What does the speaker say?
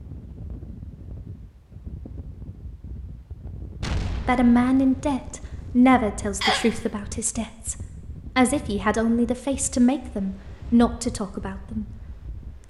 That a man in debt never tells the truth about his debts, as if he had only the face to make them, not to talk about them.